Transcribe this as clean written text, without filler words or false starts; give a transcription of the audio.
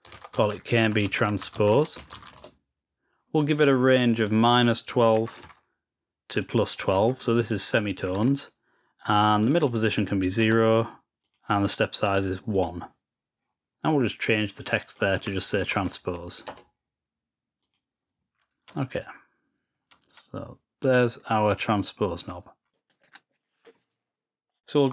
polycambie transpose. We'll give it a range of -12 to +12, so this is semitones, and the middle position can be 0, and the step size is 1. And we'll just change the text there to just say transpose. Okay, so there's our transpose knob. So we'll